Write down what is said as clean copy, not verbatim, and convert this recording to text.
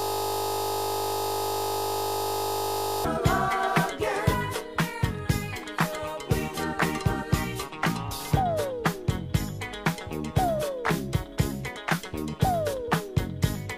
(no speech)